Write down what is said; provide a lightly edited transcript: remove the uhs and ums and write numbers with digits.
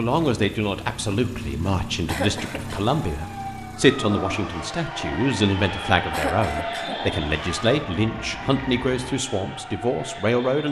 So long as they do not absolutely march into the District of Columbia, sit on the Washington statues and invent a flag of their own, they can legislate, lynch, hunt Negroes through swamps, divorce, railroad, and